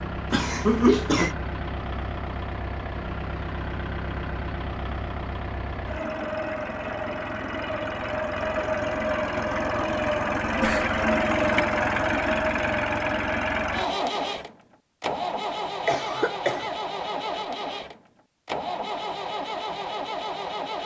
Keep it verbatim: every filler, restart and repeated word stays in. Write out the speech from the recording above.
(no speech)